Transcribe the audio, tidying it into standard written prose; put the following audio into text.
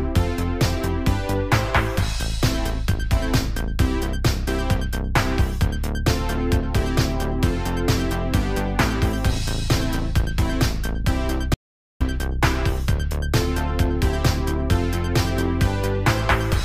(no speech)